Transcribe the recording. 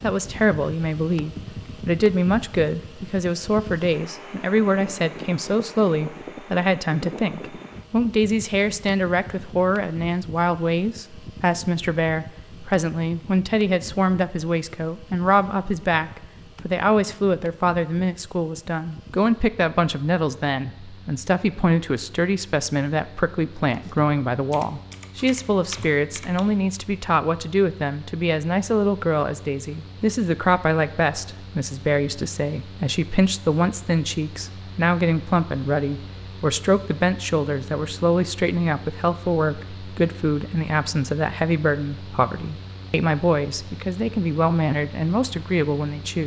That was terrible, you may believe, but it did me much good, because it was sore for days, and every word I said came so slowly that I had time to think. "Won't Daisy's hair stand erect with horror at Nan's wild ways?" asked Mr. Bear, presently, when Teddy had swarmed up his waistcoat, and Rob up his back, for they always flew at their father the minute school was done. "Go and pick that bunch of nettles, then," and Stuffy pointed to a sturdy specimen of that prickly plant growing by the wall. "She is full of spirits, and only needs to be taught what to do with them to be as nice a little girl as Daisy. This is the crop I like best," Mrs. Bear used to say, as she pinched the once thin cheeks, now getting plump and ruddy, or stroked the bent shoulders that were slowly straightening up with healthful work, good food, and the absence of that heavy burden, poverty. "I hate my boys, because they can be well-mannered and most agreeable when they choose.